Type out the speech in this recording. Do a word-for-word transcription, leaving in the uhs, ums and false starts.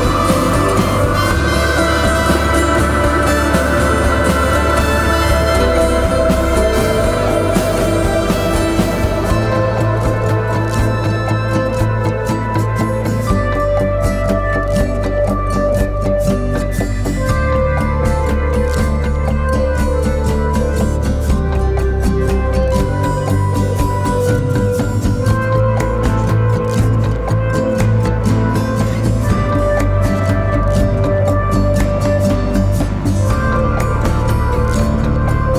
(no speech)